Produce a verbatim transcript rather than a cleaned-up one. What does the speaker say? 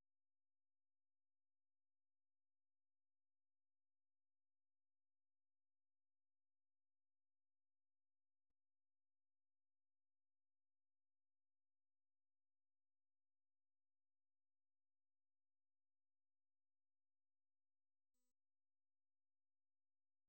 (no speech)